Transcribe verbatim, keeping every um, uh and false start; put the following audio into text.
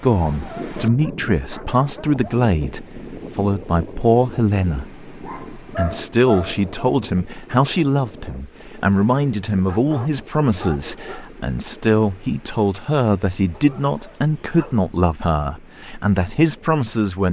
Gone, Demetrius passed through the glade, followed by poor Helena. And still she told him how she loved him, and reminded him of all his promises, and still he told her that he did not and could not love her, and that his promises were